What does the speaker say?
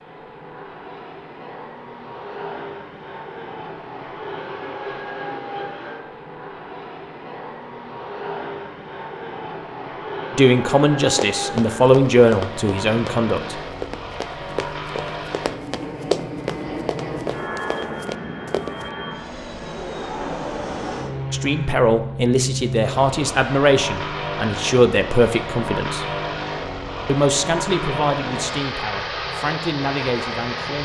Doing common justice in the following journal to his own conduct. Extreme peril elicited their heartiest admiration and ensured their perfect confidence. Though most scantily provided with steam power, Franklin navigated Van